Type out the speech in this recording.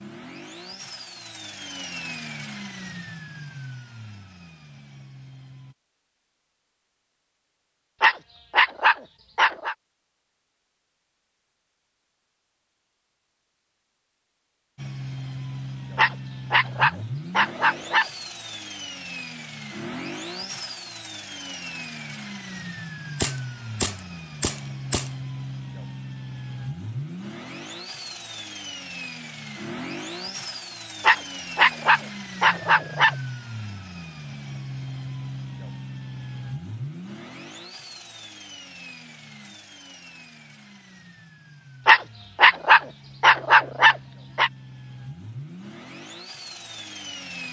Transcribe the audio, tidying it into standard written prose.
(no speech)